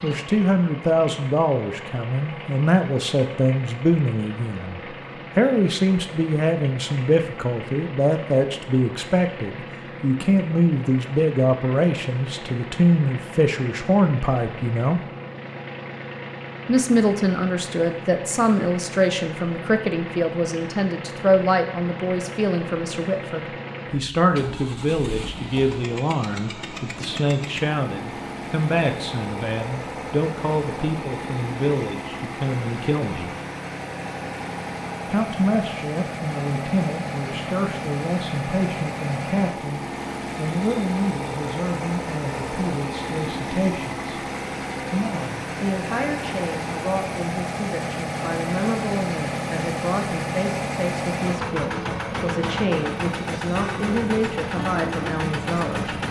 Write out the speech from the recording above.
There's $200,000 coming, and that will set things booming again. Harry seems to be having some difficulty, but that's to be expected. You can't move these big operations to the tune of Fisher's hornpipe, you know. Miss Middleton understood that some illustration from the cricketing field was intended to throw light on the boy's feeling for Mr. Whitford. He started to the village to give the alarm, but the snake shouted, "Come back, Sinbad. Don't call the people from the village to come and kill me." Count Timascheff and the lieutenant were scarcely less impatient than the captain, and little needed his urgent and repeated solicitations. "Come on." The entire chain wrought in his direction by the memorable event that had brought him face to face with Miss Gwilt was a chain which it was not in his nature to hide from Elmer's knowledge.